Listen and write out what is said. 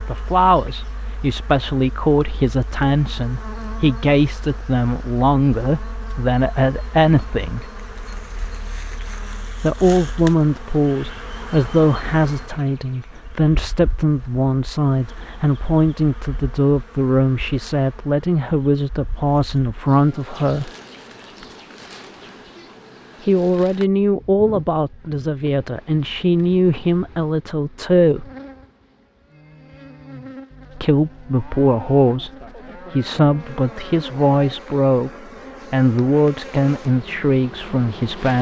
the flowers especially caught his attention. He gazed at them longer than at anything. The old woman paused, as though hesitating, then stepped on one side, and pointing to the door of the room, she said, letting her visitor pass in front of her. He already knew all about Lizaveta, and she knew him a little too. "Killed the poor horse," he sobbed, but his voice broke, and the words came in shrieks from his past.